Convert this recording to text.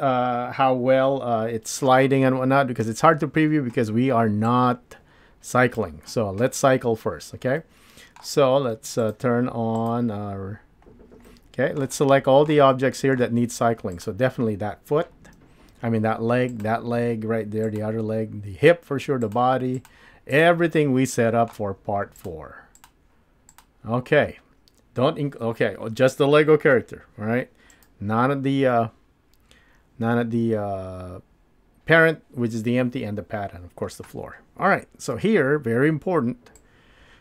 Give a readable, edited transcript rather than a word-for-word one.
how well it's sliding and whatnot, because it's hard to preview because we are not cycling. So let's cycle first, okay? So let's turn on our... Okay, let's select all the objects here that need cycling. So definitely that foot, that leg right there, the other leg, the hip for sure, the body, everything we set up for part 4. Okay, okay, just the Lego character, all right? None of the parent, which is the empty, and the pattern, of course, the floor. All right, so here, very important,